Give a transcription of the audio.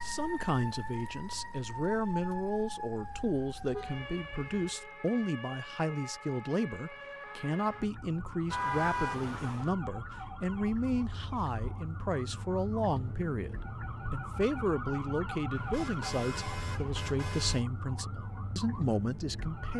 Some kinds of agents, as rare minerals or tools that can be produced only by highly skilled labor, cannot be increased rapidly in number and remain high in price for a long period. And favorably located building sites illustrate the same principle. The present moment is compared